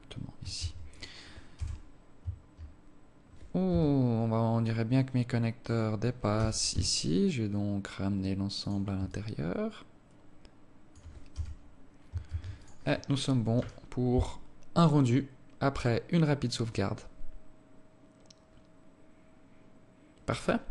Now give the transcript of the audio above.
ici. On dirait bien que mes connecteurs dépassent ici. Je vais donc ramener l'ensemble à l'intérieur. Et nous sommes bons pour un rendu après une rapide sauvegarde. Parfait.